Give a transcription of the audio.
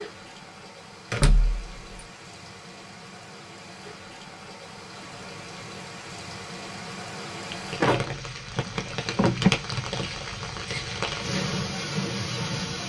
(no speech)